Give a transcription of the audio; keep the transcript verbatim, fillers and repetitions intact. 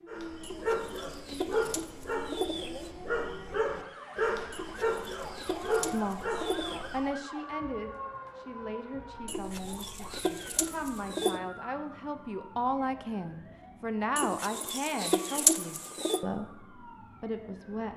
No. And as she ended, she laid her cheek on Leonard's cheek. Come, my child, I will help you all I can. For now, I can help you. Well, but it was wet.